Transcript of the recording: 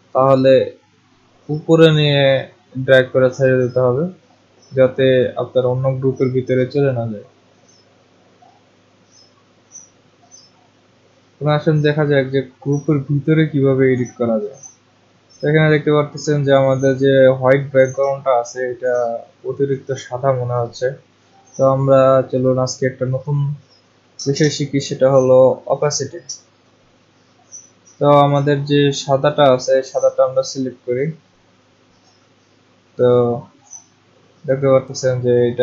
তাহলে উপরে নিয়ে ড্র্যাগ করে ছেড়ে দিতে হবে যাতে আপনার অন্য গ্রুপের ভিতরে চলে না যায়। আসুন দেখা যাক যে গ্রুপের ভিতরে কিভাবে এডিট করা যায়। এখানে দেখতে পাচ্ছেন যে আমাদের যে হোয়াইট ব্যাকগ্রাউন্ডটা আছে এটা অতিরিক্ত সাদা মনে হচ্ছে। তো আমরা চলুন আজকে একটা নতুন বিষয় শিখি, সেটা হলো অপাসিটি। তো আমাদের যে সাদাটা আছে সাদাটা আমরা সিলেক্ট করি। তো দেখতে পাচ্ছেন যে এটা